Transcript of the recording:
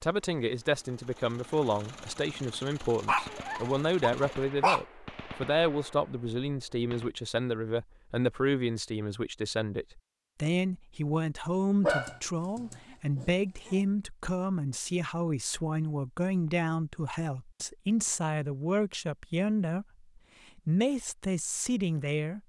Tabatinga is destined to become before long a station of some importance and will no doubt rapidly develop, for there will stop the Brazilian steamers which ascend the river and the Peruvian steamers which descend it. Then he went home to the troll and begged him to come and see how his swine were going down to hell. Inside the workshop yonder, Neste is sitting there